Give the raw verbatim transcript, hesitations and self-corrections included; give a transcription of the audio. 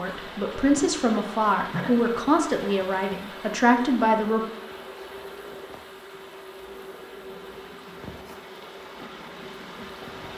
but princes from afar, who were constantly arriving, attracted by the re-